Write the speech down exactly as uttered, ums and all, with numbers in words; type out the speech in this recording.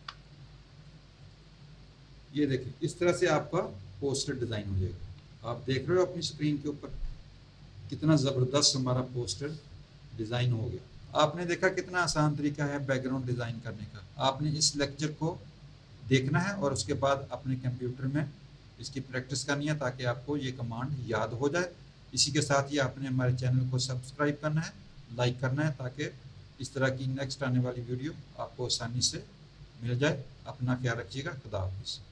ये देखिए इस तरह से आपका पोस्टर डिज़ाइन हो जाएगा। आप देख रहे हो अपनी स्क्रीन के ऊपर कितना ज़बरदस्त हमारा पोस्टर डिज़ाइन हो गया। आपने देखा कितना आसान तरीका है बैकग्राउंड डिज़ाइन करने का। आपने इस लेक्चर को देखना है और उसके बाद अपने कंप्यूटर में इसकी प्रैक्टिस करनी है ताकि आपको ये कमांड याद हो जाए। इसी के साथ ही आपने हमारे चैनल को सब्सक्राइब करना है, लाइक करना है ताकि इस तरह की नेक्स्ट आने वाली वीडियो आपको आसानी से मिल जाए। अपना ख्याल रखिएगा। खुदा हाफिज़।